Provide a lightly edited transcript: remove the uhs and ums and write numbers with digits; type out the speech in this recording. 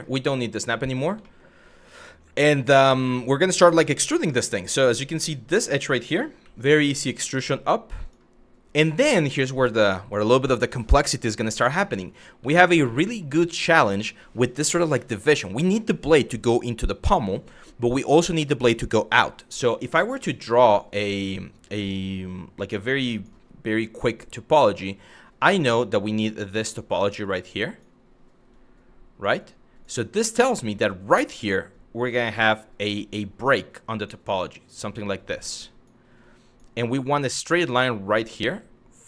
We don't need the snap anymore. And we're going to start like extruding this thing. So as you can see, this edge right here, very easy extrusion up. And then here's where a little bit of the complexity is going to start happening. We have a really good challenge with this sort of like division. We need the blade to go into the pommel, but we also need the blade to go out. So if I were to draw a very, very quick topology, I know that we need this topology right here, right? So this tells me that right here, we're going to have a break on the topology, something like this. And we want a straight line right here